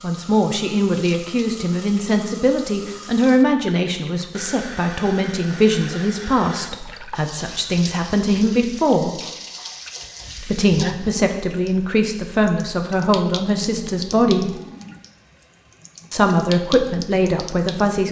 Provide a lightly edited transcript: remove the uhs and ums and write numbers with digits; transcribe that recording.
Once more she inwardly accused him of insensibility, and her imagination was beset by tormenting visions of his past. Had such things happened to him before? Bettina perceptibly increased the firmness of her hold on her sister's body. Some other equipment laid up where the Fuzzies